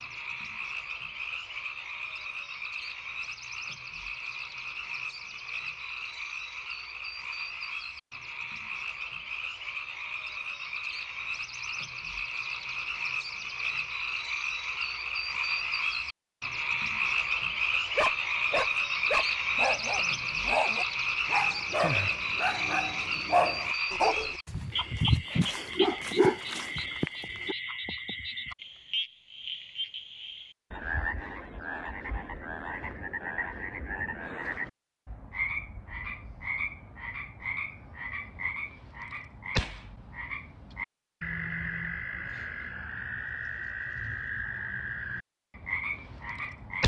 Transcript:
(no speech)